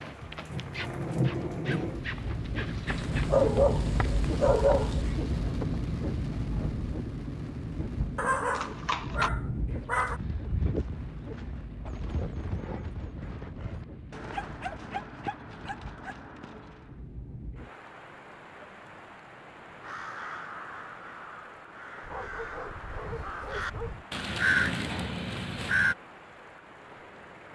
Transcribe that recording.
(no speech)